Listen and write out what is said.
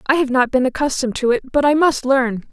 I have not been accustomed to it, but I must learn.